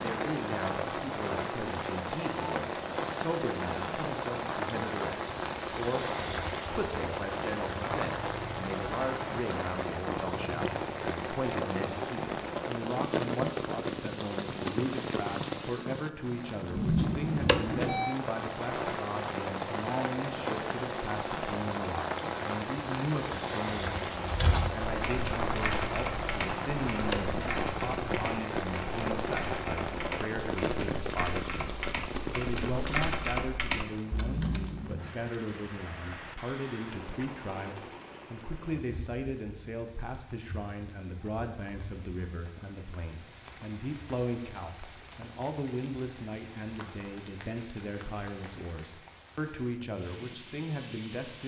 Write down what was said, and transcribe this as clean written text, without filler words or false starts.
Now, people are present indeed, Lord, sober now, promise us to heaven's rest. Or, quickly, by general consent, make a large ring round the old bell shaft, with pointed men to keep it, and lock on one spot at that moment the rooted craft forever to each other, which thing had been destined by the blessed God when long ships should have passed between them alive. I indeed knew of the sin when it came, and I bid you go out to the thin means of hot bondage and plain sacrifice, with prayer to the good Father's face. For it is well not gathered together in one city, but scattered over the land, parted into 3 tribes, and quickly they sighted and sailed past his shrine and the broad banks of the river, and the plain, and deep flowing Calpe, and all the windless night and the day they bent to their tireless oars, to each other, which thing had been destined